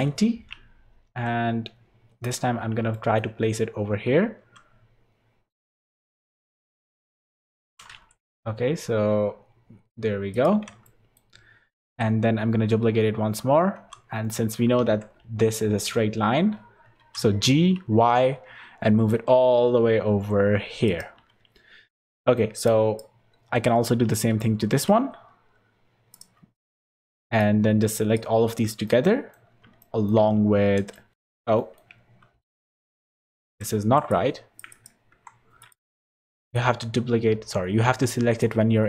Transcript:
90, and this time I'm going to try to place it over here. Okay, so there we go. And then I'm going to duplicate it once more. And since we know that this is a straight line, so G, Y, and move it all the way over here. Okay, so I can also do the same thing to this one. And then just select all of these together along with, oh, this is not right. You have to duplicate, sorry, you have to select it when you're